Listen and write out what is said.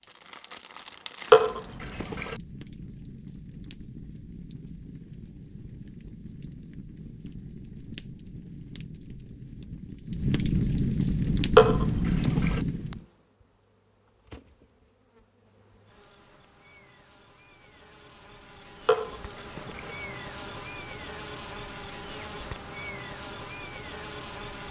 (no speech)